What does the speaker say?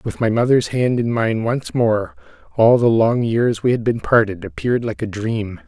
With my mother's hand in mine once more, all the long years we had been parted appeared like a dream.